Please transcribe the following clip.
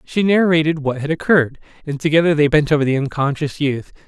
She narrated what had occurred, and together they bent over the unconscious youth,